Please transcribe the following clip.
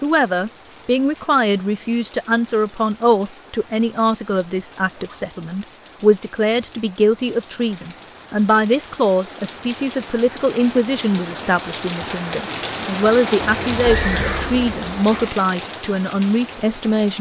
Whoever, being required, refused to answer upon oath to any article of this Act of Settlement was declared to be guilty of treason, and by this clause a species of political inquisition was established in the kingdom, as well as the accusations of treason multiplied to an unreasonable estimation.